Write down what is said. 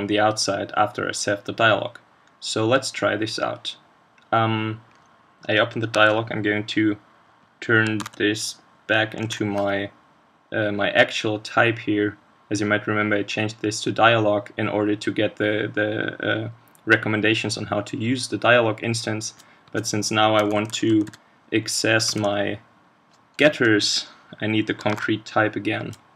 on the outside after I save the dialog. So let's try this out. I open the dialog. I'm going to turn this back into my actual type here. As you might remember, I changed this to dialog in order to get the recommendations on how to use the dialog instance. But since now I want to access my getters, I need the concrete type again.